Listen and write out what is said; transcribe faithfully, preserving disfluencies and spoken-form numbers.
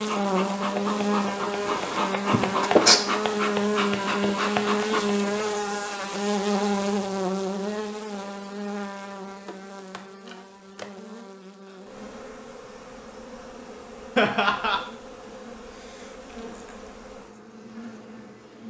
(no speech)